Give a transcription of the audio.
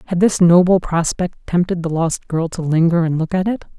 Had this noble prospect tempted the lost girl to linger and look at it?